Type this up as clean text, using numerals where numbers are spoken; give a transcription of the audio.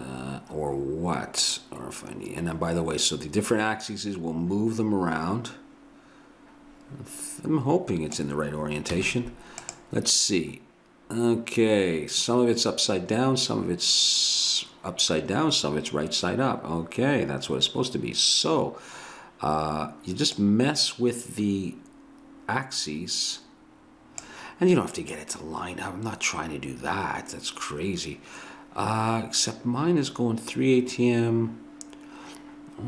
or what, or if I need. And then, by the way, so the different axes, we'll move them around. I'm hoping it's in the right orientation. Let's see. Okay, some of it's upside down, some of it's upside down, some of it's right side up. Okay, that's what it's supposed to be. So you just mess with the axes, and you don't have to get it to line up. I'm not trying to do that. That's crazy. Except mine is going 3 ATM.